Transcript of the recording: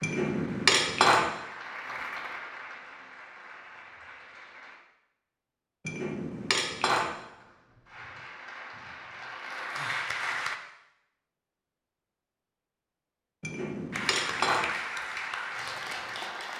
(no speech)